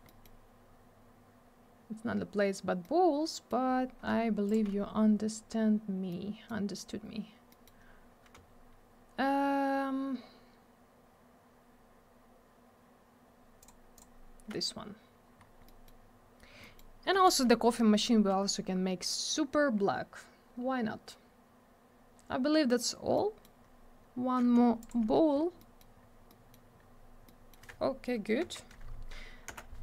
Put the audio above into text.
It's not the blades but balls, but I believe you understood me. This one. And also the coffee machine we also can make super black. Why not? I believe that's all. One more bowl. Okay, good.